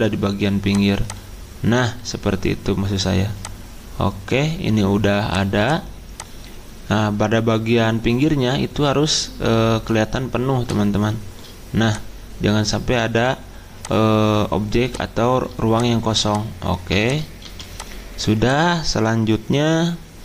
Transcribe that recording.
di bagian pinggir. Nah, seperti itu maksud saya. Oke, ini udah ada. Nah, pada bagian pinggirnya itu harus kelihatan penuh, teman-teman. Nah, jangan sampai ada objek atau ruang yang kosong. Oke. Sudah, selanjutnya